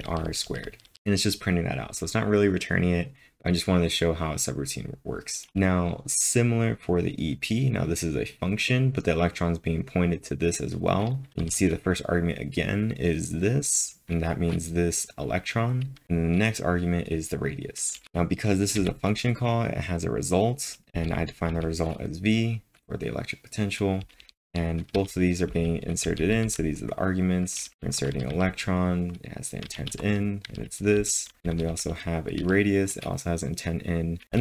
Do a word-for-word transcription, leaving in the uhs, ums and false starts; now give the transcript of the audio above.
r squared. And it's just printing that out. So it's not really returning it. I just wanted to show how a subroutine works. Now, similar for the E P, now this is a function, but the electron's being pointed to this as well. And you see the first argument again is this, and that means this electron. And the next argument is the radius. Now, because this is a function call, it has a result, and I define the result as V for the electric potential. And both of these are being inserted in. So these are the arguments. We're inserting an electron, it has the intent in, and it's this. And then we also have a radius, it also has intent in. And